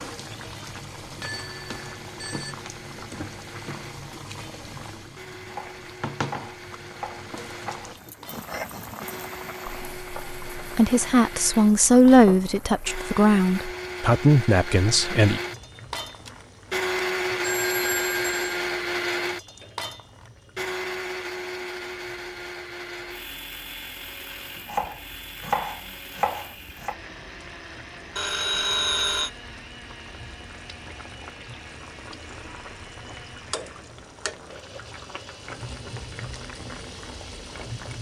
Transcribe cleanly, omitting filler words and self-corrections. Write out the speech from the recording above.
And his hat swung so low that it touched the ground. Cotton napkins and...